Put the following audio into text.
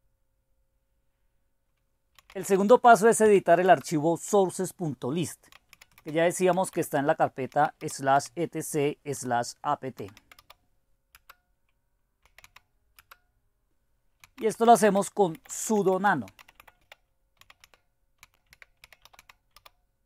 El segundo paso es editar el archivo sources.list, que ya decíamos que está en la carpeta /etc/apt. Y esto lo hacemos con sudo nano.